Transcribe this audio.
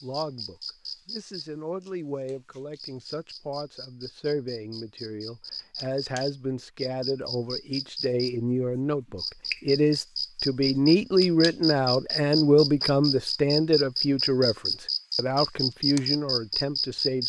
logbook. This is an orderly way of collecting such parts of the surveying material as has been scattered over each day in your notebook. It is to be neatly written out and will become the standard of future reference. Without confusion or attempt to save